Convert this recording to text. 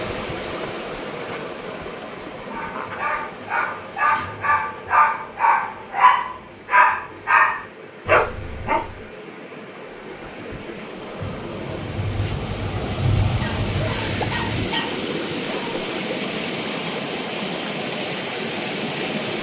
(no speech)